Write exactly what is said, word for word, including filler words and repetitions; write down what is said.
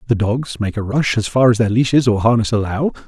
The dogs make a rush as far as their leashes or harness allow,